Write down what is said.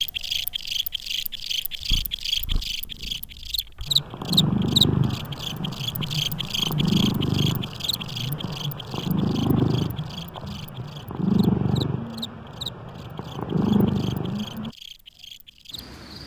(no speech)